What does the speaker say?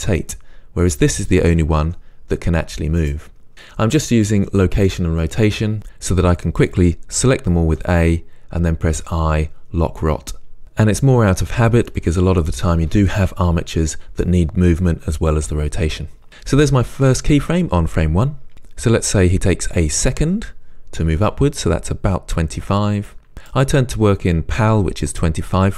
rotate, whereas this is the only one that can actually move. I'm just using location and rotation so that I can quickly select them all with A and then press I, lock rot. And it's more out of habit because a lot of the time you do have armatures that need movement as well as the rotation. So there's my first keyframe on frame 1. So let's say he takes a second to move upwards, so that's about 25. I turn to work in PAL, which is 25